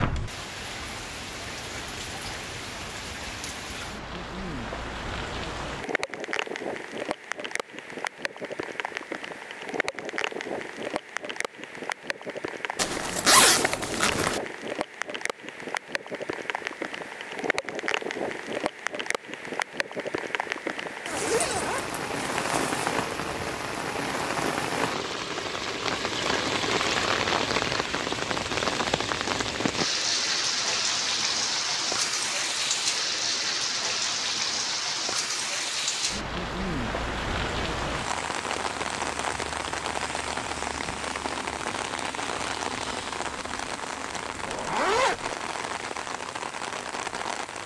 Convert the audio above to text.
(no speech)